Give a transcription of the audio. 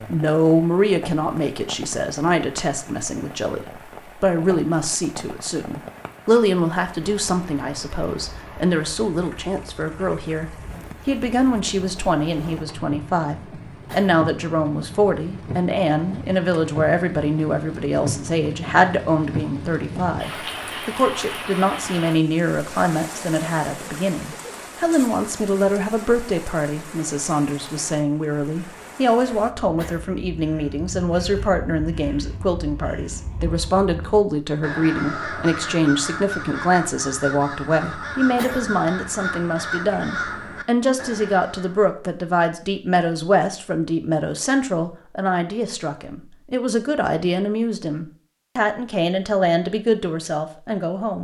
No, Maria cannot make it, she says, and I detest messing with Jelly. But I really must see to it soon. Lillian will have to do something, I suppose, and there is so little chance for a girl here. He had begun when she was 20 and he was 25. And now that Jerome was 40, and Anne, in a village where everybody knew everybody else's age, had to own to being 35, the courtship did not seem any nearer a climax than it had at the beginning. Helen wants me to let her have a birthday party, Mrs. Saunders was saying wearily. He always walked home with her from evening meetings and was her partner in the games at quilting parties. They responded coldly to her greeting and exchanged significant glances as they walked away. He made up his mind that something must be done. And just as he got to the brook that divides Deep Meadows West from Deep Meadows Central, an idea struck him. It was a good idea and amused him. Pat and Kane and tell Anne to be good to herself and go home.